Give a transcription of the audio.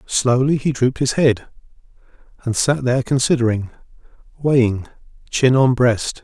Slowly he drooped his head, and sat there considering, weighing, chin on breast,